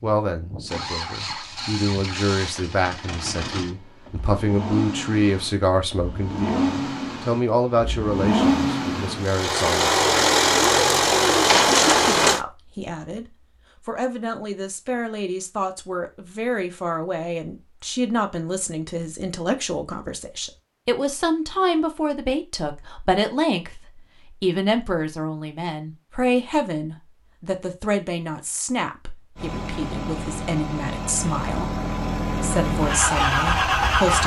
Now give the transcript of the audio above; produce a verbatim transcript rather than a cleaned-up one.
"Well then," said Grover, leaning luxuriously back in his settee and puffing a blue tree of cigar smoke into the air, "tell me all about your relations with Miss Meredith Saunders." He added, for evidently this fair lady's thoughts were very far away, and she had not been listening to his intellectual conversation. It was some time before the bait took, but at length, even emperors are only men. "Pray heaven that the thread may not snap," he repeated with his enigmatic smile, set voice suddenly, close to